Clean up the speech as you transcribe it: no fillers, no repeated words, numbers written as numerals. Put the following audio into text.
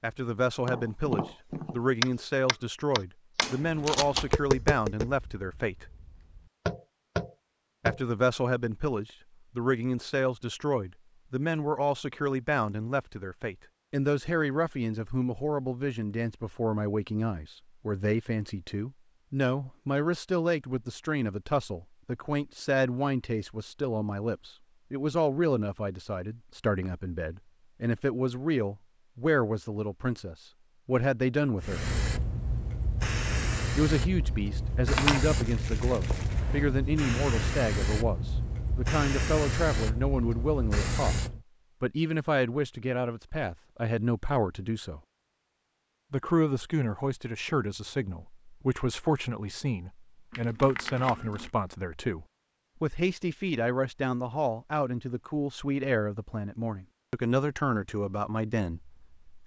After the vessel had been pillaged, the rigging and sails destroyed, the men were all securely bound and left to their fate. After the vessel had been pillaged, the rigging and sails destroyed, the men were all securely bound and left to their fate. And those hairy ruffians of whom a horrible vision danced before my waking eyes, were they fancy too? No, my wrist still ached with the strain of the tussle, the quaint, sad wine taste was still on my lips. It was all real enough, I decided, starting up in bed. And if it was real, where was the little princess? What had they done with her? It was a huge beast, as it loomed up against the glow, bigger than any mortal stag ever was, the kind of fellow traveler no one would willingly have caught. But even if I had wished to get out of its path, I had no power to do so. The crew of the schooner hoisted a shirt as a signal, which was fortunately seen, and a boat sent off in response thereto. With hasty feet I rushed down the hall, out into the cool, sweet air of the planet morning. Took another turn or two about my den,